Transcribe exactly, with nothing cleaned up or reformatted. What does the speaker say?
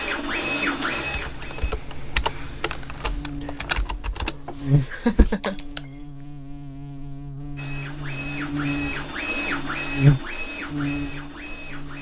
(no speech)